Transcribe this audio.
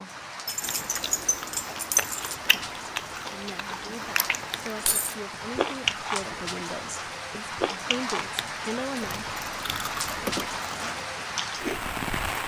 So as to see if anything appeared at the windows. It's clean gates, handle or not.